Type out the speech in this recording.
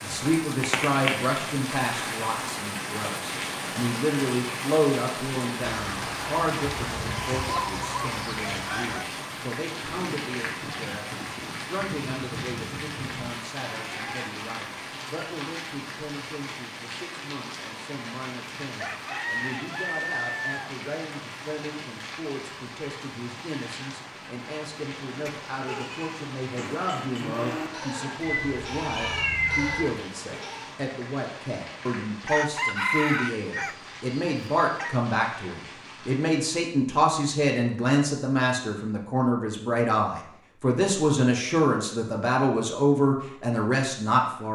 Sweeper described brushed him past lots and grubs, and he literally flowed up, wheeling down, far different than horses who scampered in the rear. So they pounded the earth with their efforts, grunting under the weight of 50-pound saddles and heavy riding. Butler went through penitentiary for 6 months on some minor crime, and when he got out, after writing to Fleming and Schwartz, protested his innocence and asked him for enough out of the fortune they had robbed him of to support his wife, he killed himself at the White Cat. Burden pulsed and filled the air. It made Bart come back to him. It made Satan toss his head and glance at the master from the corner of his bright eye, for this was an assurance that the battle was over and the rest not far.